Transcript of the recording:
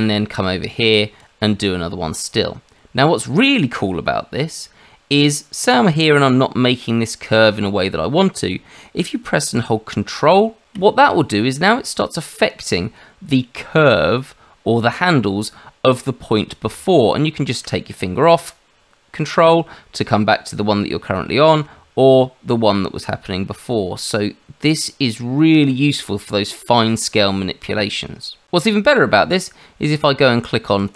and then come over here and do another one still. Now what's really cool about this is, say I'm here and I'm not making this curve in a way that I want to, if you press and hold Control, what that will do is now it starts affecting the curve or the handles of the point before, and you can just take your finger off, Control, to come back to the one that you're currently on, or the one that was happening before. So this is really useful for those fine scale manipulations. What's even better about this is if I go and click on